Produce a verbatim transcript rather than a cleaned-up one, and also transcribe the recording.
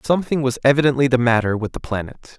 Something was evidently the matter with the planet.